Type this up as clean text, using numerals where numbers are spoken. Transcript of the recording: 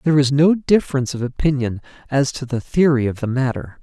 there is no difference of opinion as to the theory of the matter.